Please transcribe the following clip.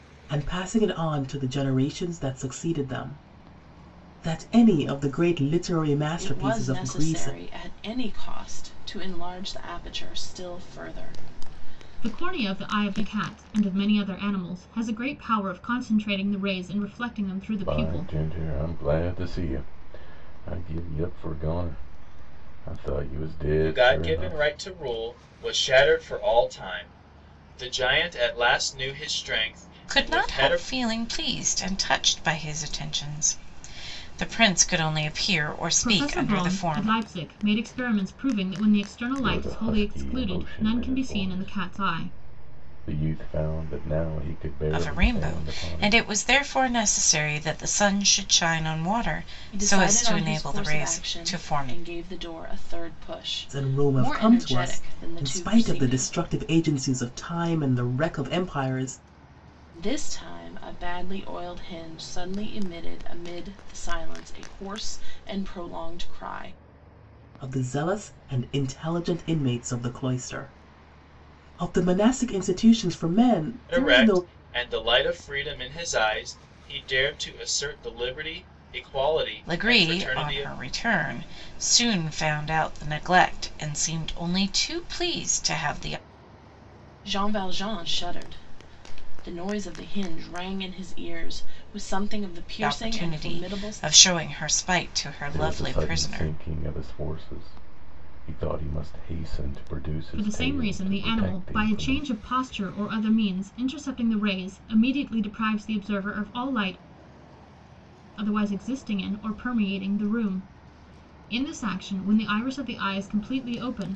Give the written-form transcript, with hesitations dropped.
and passing it on to the generations that succeeded them. That any of the great literary masterpieces of Greece... It was necessary at any cost to enlarge the aperture still further. The cornea of the eye of the cat, and of many other animals, has a great power of concentrating the rays and reflecting them through the pupil. Ginger, I'm glad to see you. I'd give you up for a goner. I thought you was dead. The God-given right to rule was shattered for all time. The giant at last knew his strength. Could not help feeling pleased and touched by his attentions. The prince could only appear or speak Professor under Braun, the form. At Leipzig, made experiments proving that when the external light is wholly excluded, none can be seen in the cat's eye. The youth found that now he could bear of a rainbow, and it was therefore necessary that the sun should shine on water so as to enable the rays to form. And gave the door a third push. And Rome have come to us, in spite of the destructive agencies of time and the wreck of empires. This time, a badly oiled hinge suddenly emitted amid the silence a hoarse and prolonged cry of the zealous and intelligent inmates of the cloister. Of the monastic institutions for men, erect, and the light of freedom in his eyes, he dared to assert the liberty, equality, Legree, on her return, soon found out the neglect, and seemed only too pleased to have the... Jean Valjean shuddered. The noise of the hinge rang in his ears with something of the piercing and formidable of showing her spite to her lovely prisoner. Thinking of his forces, he thought he must hasten to produce his. For the same reason, the animal, by a change of posture or other means, intercepting the rays, immediately deprives the observer of all light otherwise existing in or permeating the room. In this action, when the iris of the eye is completely open,